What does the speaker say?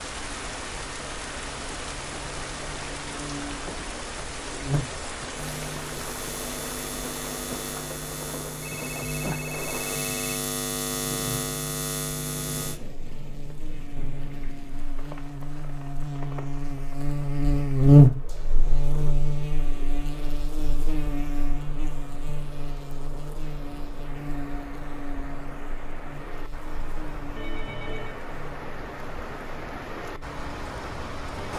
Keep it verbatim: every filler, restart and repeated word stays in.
(no speech)